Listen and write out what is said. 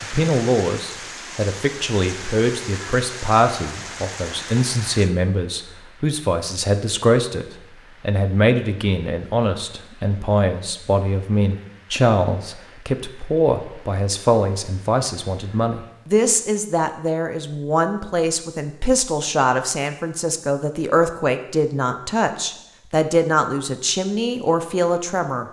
Penal laws had effectually purged the oppressed party of those insincere members whose vices had disgraced it, and had made it again an honest and pious body of men. Charles, kept poor by his follies and vices, wanted money. This is that there is one place within pistol shot of San Francisco that the earthquake did not touch, that did not lose a chimney or feel a tremor.